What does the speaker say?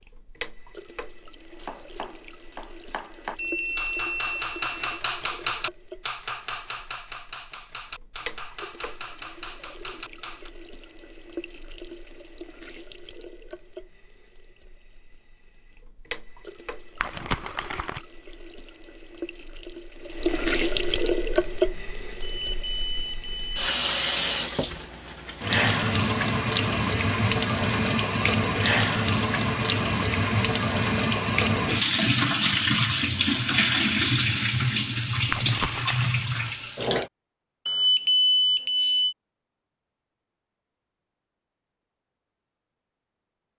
(no speech)